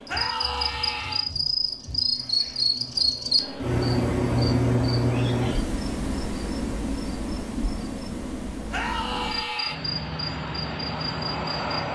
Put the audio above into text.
(no speech)